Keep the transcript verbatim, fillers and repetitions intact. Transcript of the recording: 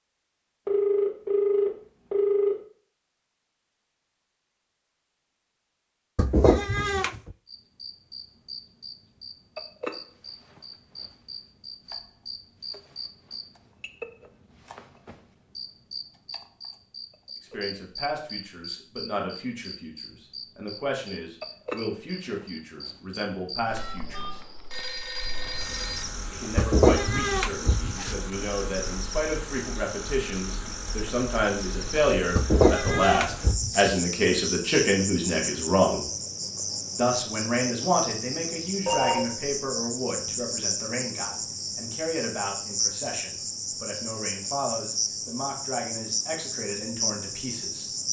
Experience of past futures, but not of future futures. And the question is, will future futures resemble past futures? We can never quite reach certainty because we know that in spite of frequent repetitions, there sometimes is a failure at the last, as in the case of the chicken whose neck is wrong. Thus, when rain is wanted, they make a huge dragon of paper or wood to represent the rain god, and carry it about in procession. But if no rain follows, the mock dragon is execrated and torn to pieces.